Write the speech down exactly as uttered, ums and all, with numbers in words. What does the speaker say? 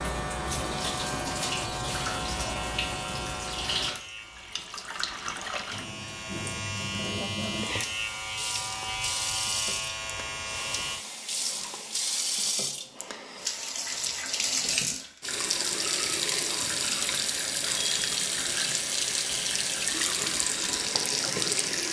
(no speech)